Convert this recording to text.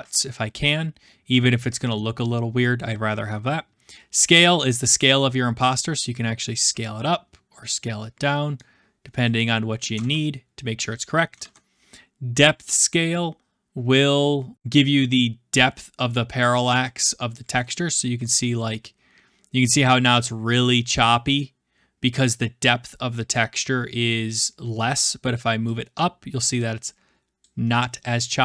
if I can, even if it's going to look a little weird. I'd rather have that. Scale is the scale of your imposter, so you can actually scale it up or scale it down, depending on what you need to make sure it's correct. Depth scale will give you the depth of the parallax of the texture. So you can see how now it's really choppy because the depth of the texture is less. But if I move it up, you'll see that it's not as choppy.